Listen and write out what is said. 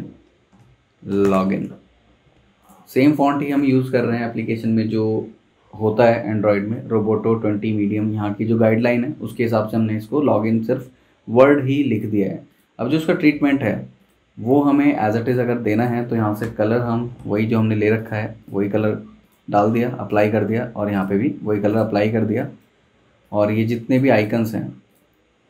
Login. Same font ही हम use कर रहे हैं एप्लीकेशन में जो होता है एंड्रॉयड में, रोबोटो 20 मीडियम, यहाँ की जो गाइडलाइन है उसके हिसाब से हमने इसको लॉगिन सिर्फ वर्ड ही लिख दिया है। अब जो उसका ट्रीटमेंट है वो हमें एज इट इज़ अगर देना है तो यहाँ से कलर हम वही जो हमने ले रखा है वही कलर डाल दिया, अप्लाई कर दिया, और यहाँ पे भी वही कलर अप्लाई कर दिया। और ये जितने भी आइकन्स हैं